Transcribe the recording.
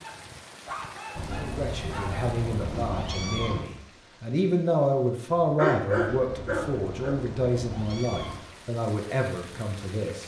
wretched in having him at large and near me, and even though I would far rather have worked at the forge all the days of my life than I would ever have come to this,